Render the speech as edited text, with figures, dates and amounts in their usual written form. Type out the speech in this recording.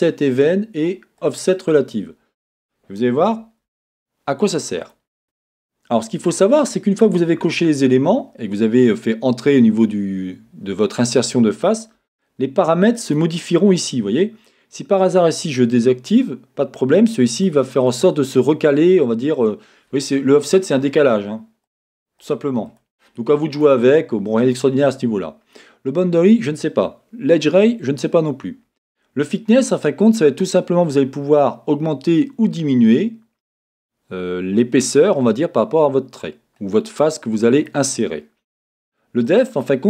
tête even et offset relative. Vous allez voir à quoi ça sert. Alors, ce qu'il faut savoir, c'est qu'une fois que vous avez coché les éléments et que vous avez fait entrer au niveau de votre insertion de face, les paramètres se modifieront ici, vous voyez. Si par hasard ici je désactive, pas de problème, celui-ci va faire en sorte de se recaler, on va dire, oui, le offset c'est un décalage, hein, tout simplement. Donc à vous de jouer avec, bon, rien d'extraordinaire à ce niveau-là. Le boundary, je ne sais pas. L'edge ray, je ne sais pas non plus. Le thickness, en fin de compte, ça va être tout simplement, vous allez pouvoir augmenter ou diminuer l'épaisseur, on va dire, par rapport à votre trait, ou votre face que vous allez insérer. Le depth, en fin de compte,